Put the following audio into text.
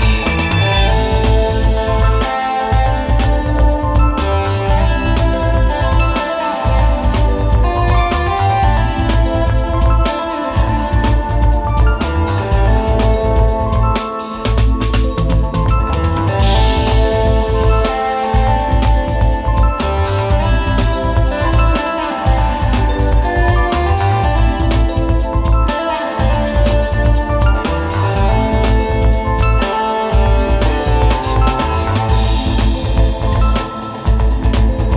(no speech)